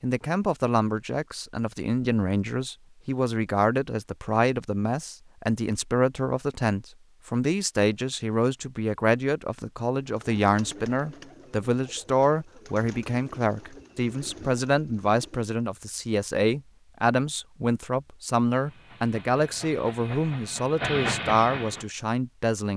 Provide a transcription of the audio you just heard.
In the camp of the lumberjacks and of the Indian Rangers, he was regarded as the pride of the mess and the inspirator of the tent. From these stages, he rose to be a graduate of the College of the Yarn Spinner, the village store, where he became clerk. Stevens, president and vice president of the CSA, Adams, Winthrop, Sumner, and the galaxy over whom his solitary star was to shine dazzling.